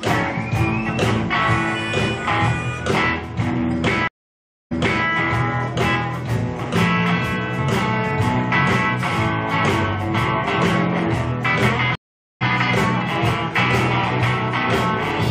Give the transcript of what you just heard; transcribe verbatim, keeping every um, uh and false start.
(no speech)